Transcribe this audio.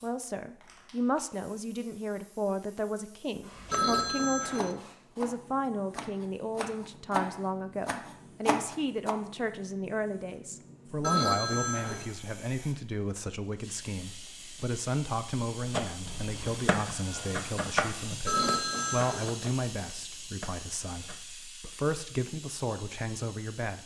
Well, sir, you must know, as you didn't hear it afore, that there was a king, called King O'Toole, who was a fine old king in the old ancient times long ago, and it was he that owned the churches in the early days. For a long while, the old man refused to have anything to do with such a wicked scheme, but his son talked him over in the end, and they killed the oxen as they had killed the sheep in the pit. Well, I will do my best, replied his son. But first, give me the sword which hangs over your bed.